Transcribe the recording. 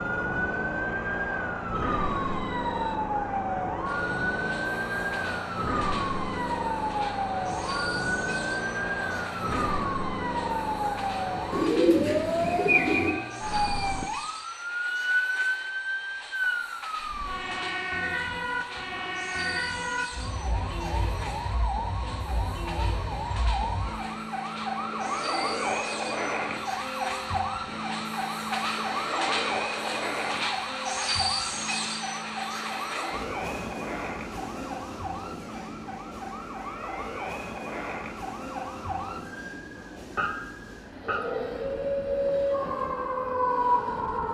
(no speech)